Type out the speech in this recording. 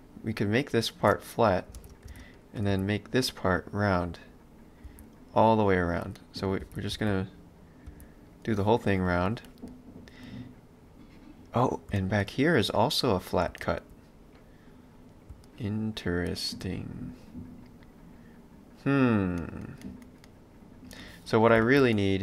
we could make this part flat and then make this part round all the way around. So we're just gonna do the whole thing round. Oh, and back here is also a flat cut. Interesting. So what I really need